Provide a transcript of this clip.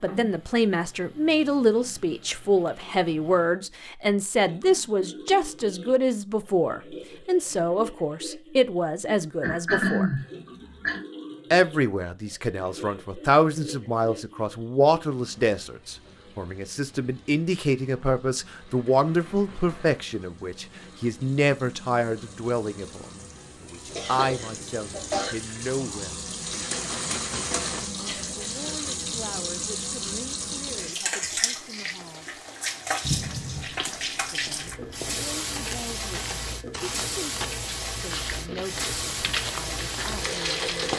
But then the Playmaster made a little speech full of heavy words and said this was just as good as before. And so, of course, it was as good as before. Everywhere these canals run for thousands of miles across waterless deserts, forming a system and indicating a purpose, the wonderful perfection of which he is never tired of dwelling upon, which I myself can nowhere. Flowers which could ring clearly have been placed in the hall. No